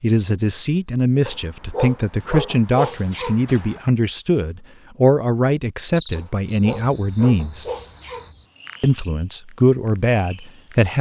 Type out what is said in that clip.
It is a deceit and a mischief to think that the Christian doctrines can either be understood or aright accepted by any outward means. Influence, good or bad, that